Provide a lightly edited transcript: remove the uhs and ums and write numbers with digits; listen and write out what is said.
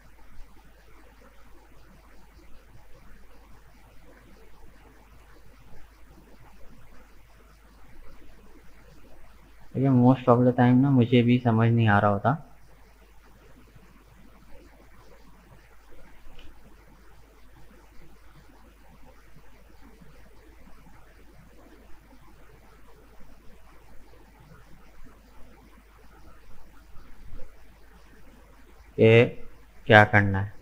लेकिन most of the time ना मुझे भी समझ नहीं आ रहा होता। कि क्या करना है।